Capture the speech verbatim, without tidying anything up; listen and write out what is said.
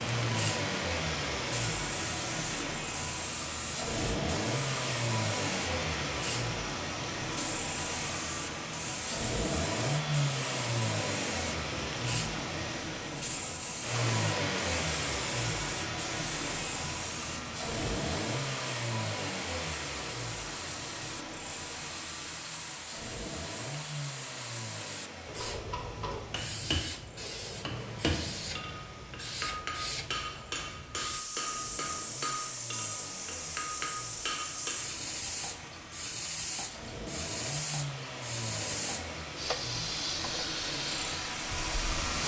(no speech)